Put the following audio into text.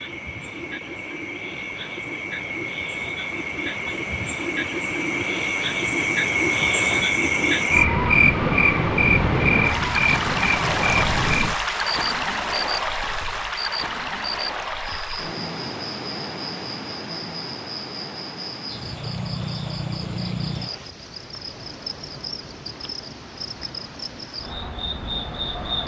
(no speech)